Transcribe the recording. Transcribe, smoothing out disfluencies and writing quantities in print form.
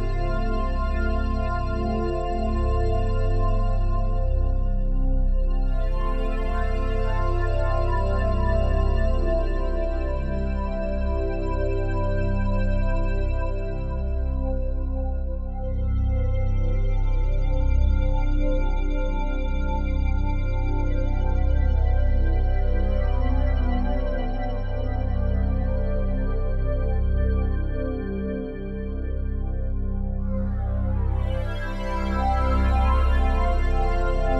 (no speech)